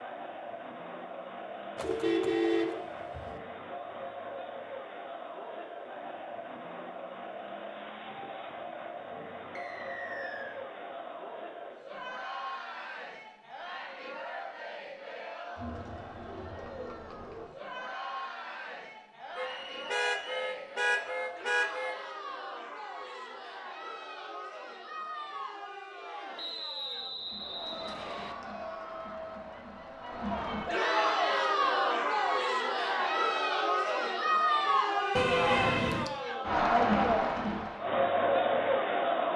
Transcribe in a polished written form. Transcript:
(no speech)